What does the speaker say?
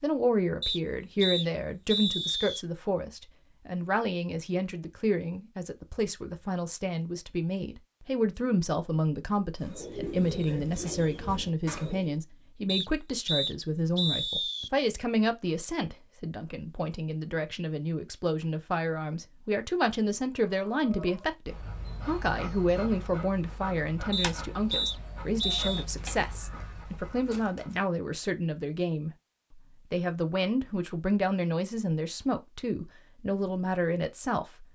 Then a warrior appeared, here and there, driven to the skirts of the forest, and rallying as he entered the clearing as at the place where the final stand was to be made, Heyward threw himself among the combatants, and imitating the necessary caution of his companions, he made quick discharges with his own rifle. "The fight is coming up the ascent," said Duncan, pointing in the direction of a new explosion of firearms. "We are too much in the centre of their line to be effective." Hawkeye, who had only forborne to fire in tenderness to Uncas, raised a shout of success, and proclaimed aloud that now they were certain of their game. "They have the wind, which will bring down their noises, and their smoke, too, no little matter in itself.